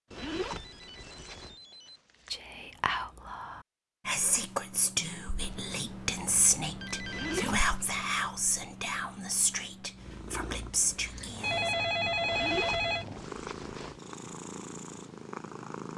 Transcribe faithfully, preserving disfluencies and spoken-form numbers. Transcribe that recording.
J Outlaw. As secrets do, it leaked and snaked throughout the house and down the street, from lips to ears.